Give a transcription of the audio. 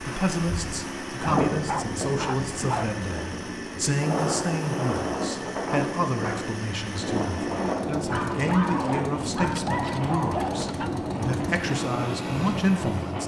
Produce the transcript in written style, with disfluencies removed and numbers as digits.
the pessimists, the communists, and socialists of that day, saying the same words, had other explanations to offer, as have gained the ear of statesmen and rulers, and have exercised much influence